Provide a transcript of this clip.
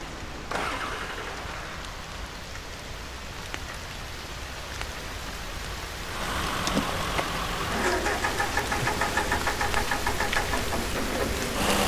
(no speech)